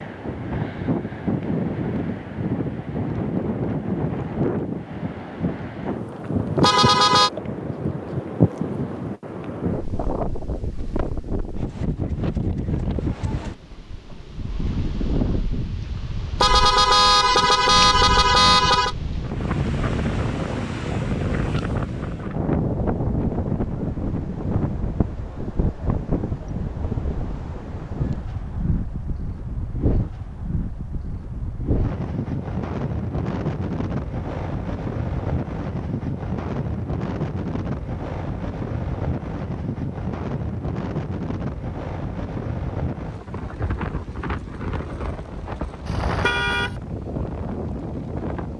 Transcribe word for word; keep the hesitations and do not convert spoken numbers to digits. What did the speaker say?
(no speech)